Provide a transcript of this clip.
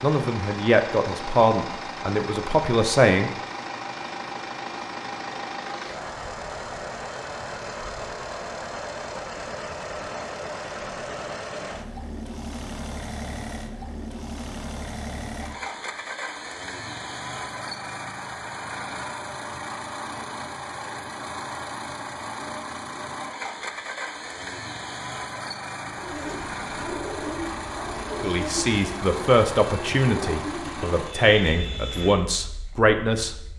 None of them had yet got his pardon, and it was a popular saying, he seized the first opportunity of obtaining at once greatness